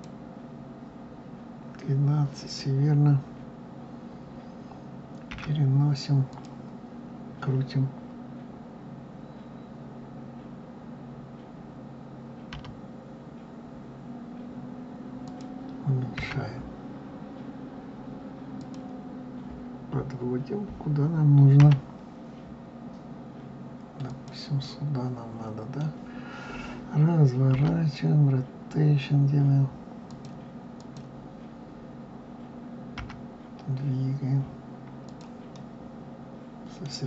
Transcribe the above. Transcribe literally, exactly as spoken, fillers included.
двенадцать, все верно. Переносим, крутим. Уменьшаем. Подводим, куда нам нужно. Допустим, сюда нам надо, да? Разворачиваем, ротейшн делаем. Двигаем. Совсем